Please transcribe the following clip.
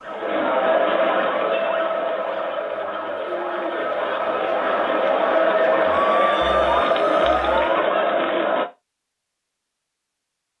(no speech)